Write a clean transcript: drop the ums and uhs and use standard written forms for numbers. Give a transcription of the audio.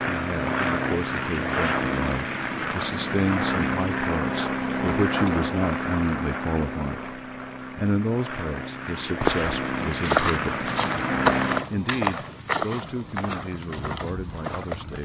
he had in the course of his lengthy life to sustain some high parts for which he was not eminently qualified, and in those parts his success was imperfect. Indeed, those two communities were regarded by other states